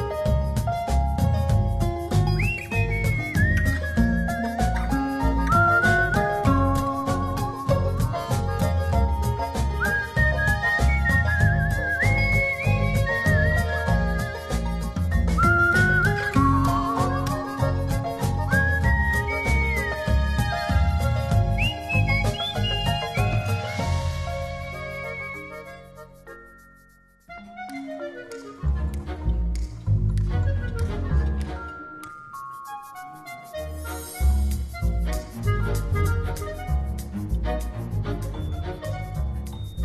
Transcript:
(no speech)